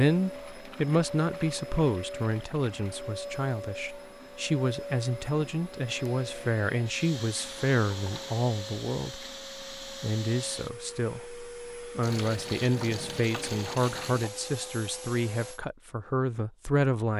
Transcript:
Then it must not be supposed her intelligence was childish. She was as intelligent as she was fair, and she was fairer than all the world, and is so still, unless the envious fates and hard-hearted sisters three have cut for her the thread of life.